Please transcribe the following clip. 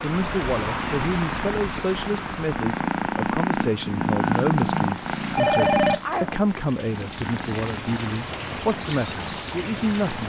When Mr. Waller, for whom his fellow Socialists' methods of conversation held no mysteries, interrupted him. "Come, Ada," said Mr. Waller, eagerly. "What's the matter? There isn't nothing.